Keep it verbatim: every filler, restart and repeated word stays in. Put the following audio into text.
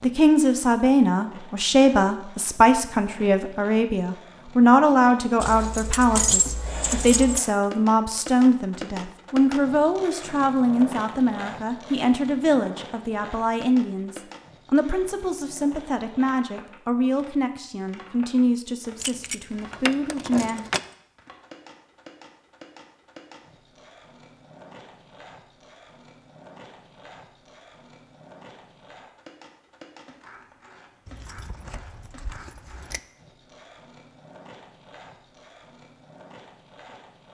The kings of Sabena, or Sheba, the spice country of Arabia, were not allowed to go out of their palaces. If they did so, the mob stoned them to death. When Corveau was traveling in South America, he entered a village of the Apalai Indians. On the principles of sympathetic magic, a real connection continues to subsist between the food which man